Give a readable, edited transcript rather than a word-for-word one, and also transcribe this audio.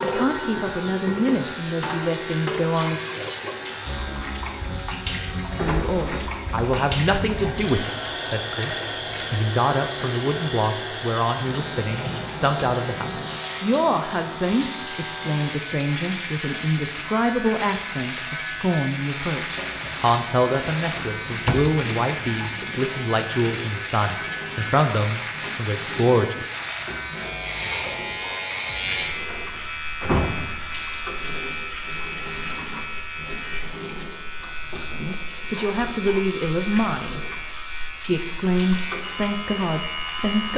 Can't keep up another minute unless you let things go on. Are you off? I will have nothing to do with it, said Fritz, and he got up from the wooden block whereon he was sitting, stumped out of the house. Your husband, explained the stranger, with an indescribable accent of scorn and reproach. Hans held up a necklace of blue and white beads that glistened like jewels in the sun. In front of them was gorgeous. But you'll have to believe ill of mine, she exclaimed. Thank God, thank